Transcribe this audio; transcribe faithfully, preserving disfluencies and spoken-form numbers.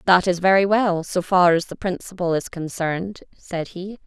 "That is very well, so far as the principle is concerned," said he.